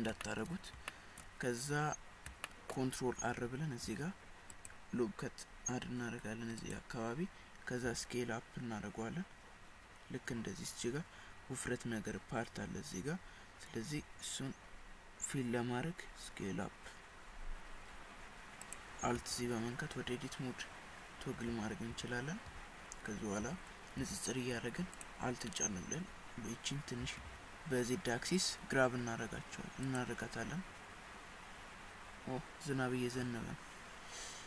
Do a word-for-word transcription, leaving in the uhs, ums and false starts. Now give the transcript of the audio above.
እንዳታረጉት ከዛ ኮንትሮል አር ብለን እዚህ ጋር ሉፕ ከት አድ እናደርጋለን እዚህ አካባቢ ከዛ ስኬል አፕ እናደርጋለን ልክ እንደዚህ እዚህ ጋር ውፍረት ነገር ፓርት አለ እዚህ ጋር ስለዚህ እሱን ፊል ለማድረግ ስኬል አፕ አልት ዚ በመንካት ወደ ኤዲት ሞድ ቶግል ማድረግ እንችላለን ከዛ በኋላ ንጽጽር ያደረግን አልት ጫንልን በእቺን ትንሽ በዜድ አክሲስ ግራብ እናረጋቸው እናረጋታለን ኦ ዝናብ እየዘነበ